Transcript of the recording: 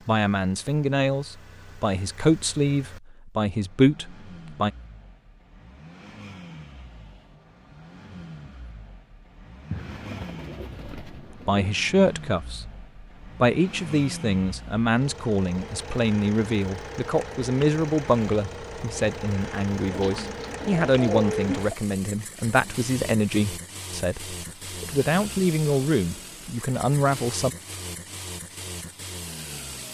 by a man's fingernails, by his coat sleeve, by his boot, by... by his shirt cuffs. By each of these things, a man's calling is plainly revealed. Lecoq was a miserable bungler, he said in an angry voice. He had only one thing to recommend him, and that was his energy, he said. But without leaving your room, you can unravel some...